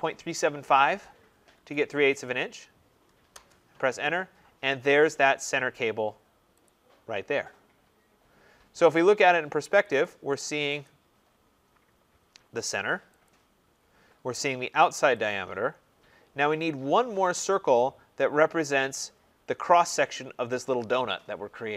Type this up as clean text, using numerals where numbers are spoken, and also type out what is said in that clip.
0.375 to get 3/8 of an inch. Press enter, and there's that center cable right there. So if we look at it in perspective, we're seeing the center, we're seeing the outside diameter. Now we need one more circle that represents the cross section of this little donut that we're creating.